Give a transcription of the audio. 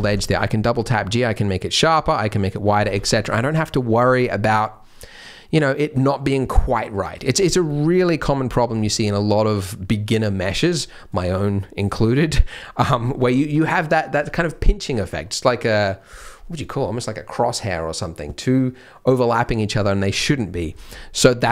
edge there. I can double tap G, I can make it sharper, I can make it wider, etc. I don't have to worry about, you know, it not being quite right. It's a really common problem you see in a lot of beginner meshes, my own included, where you have that kind of pinching effect. It's like a, what would you call it? Almost like a crosshair or something, two overlapping each other, and they shouldn't be. So that